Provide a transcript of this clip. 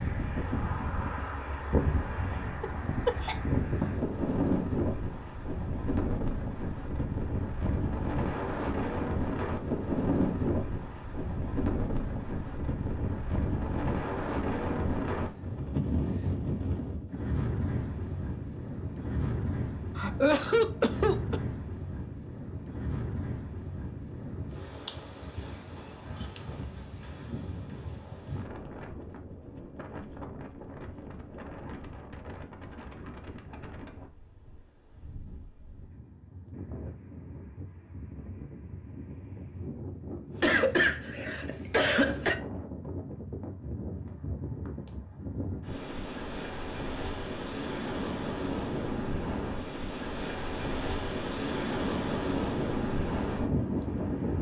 (no speech)